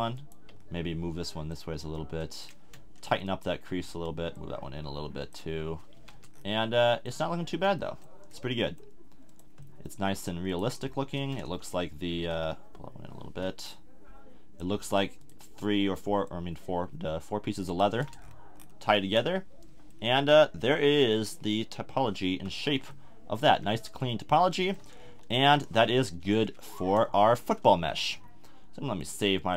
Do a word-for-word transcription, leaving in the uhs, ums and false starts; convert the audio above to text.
on. Maybe move this one this way a little bit. Tighten up that crease a little bit. Move that one in a little bit too. And uh, it's not looking too bad though. It's pretty good. It's nice and realistic looking. It looks like the, uh, pull that one in a little bit. It looks like three or four, or I mean four, uh, four pieces of leather tied together. And uh, there is the topology and shape of that. Nice clean topology. And that is good for our football mesh. So let me save my